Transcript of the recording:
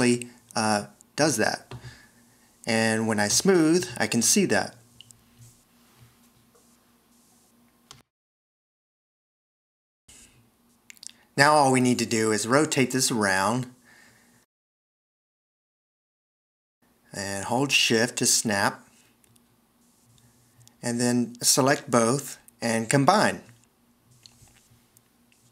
does that. And when I smooth, I can see that. Now all we need to do is rotate this around and hold Shift to snap, and then select both and combine.